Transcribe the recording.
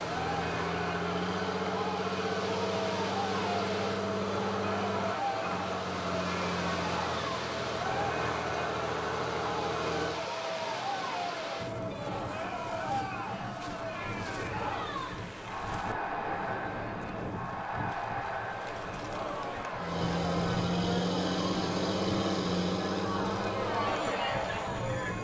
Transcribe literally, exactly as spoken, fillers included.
(no speech)